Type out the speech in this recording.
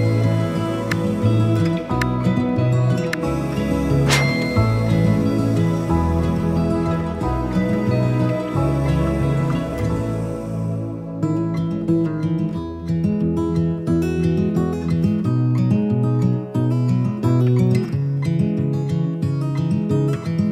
(no speech)